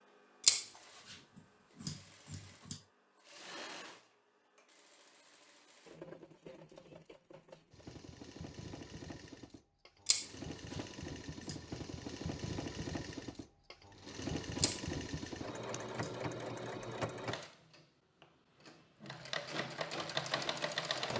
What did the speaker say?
(no speech)